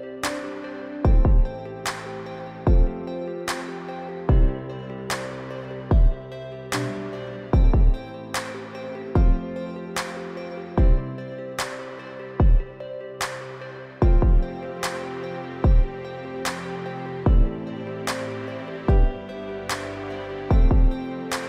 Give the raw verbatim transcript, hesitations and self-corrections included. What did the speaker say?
(no speech)